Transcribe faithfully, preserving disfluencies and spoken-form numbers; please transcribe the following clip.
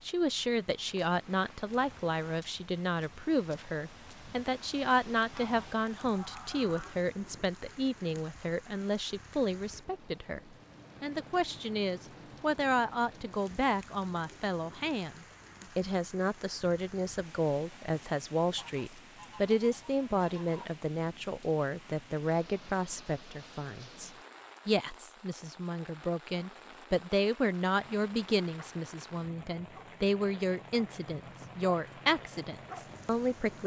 She was sure that she ought not to like Lyra if she did not approve of her, and that she ought not to have gone home to tea with her and spent the evening with her unless she fully respected her. And the question is, whether I ought to go back on my fellow hand. It has not the sordidness of gold, as has Wall Street, but it is the embodiment of the natural ore that the ragged prospector finds. Yes, Missus Munger broke in, but they were not your beginnings, Missus Wilmington. They were your incidents, your accidents. Only prickly